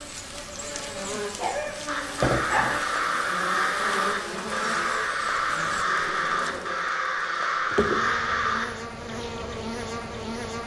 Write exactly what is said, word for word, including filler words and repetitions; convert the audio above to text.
(no speech)